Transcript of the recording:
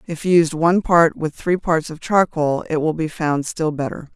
If used one part with 3 parts of charcoal, it will be found still better.